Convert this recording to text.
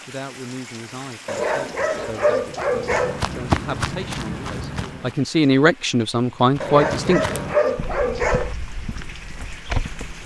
without removing his eyes from the habitation in place. I can see an erection of some kind quite distinctly.